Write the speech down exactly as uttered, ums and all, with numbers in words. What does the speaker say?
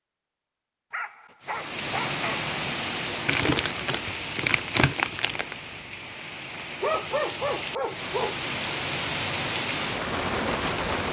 (no speech)